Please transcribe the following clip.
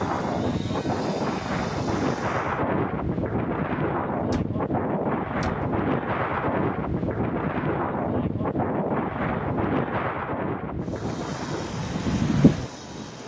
(no speech)